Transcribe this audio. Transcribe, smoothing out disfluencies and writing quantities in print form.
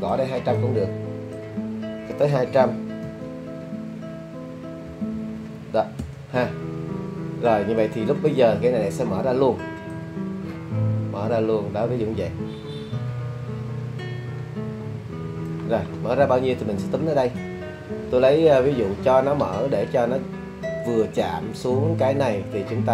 Gõ đây 200 cũng được, cho tới 200 đó ha. Rồi như vậy thì lúc bây giờ cái này sẽ mở ra luôn, đó, ví dụ như vậy. Rồi mở ra bao nhiêu thì mình sẽ tính ở đây. Tôi lấy ví dụ cho nó mở để cho nó vừa chạm xuống cái này thì chúng ta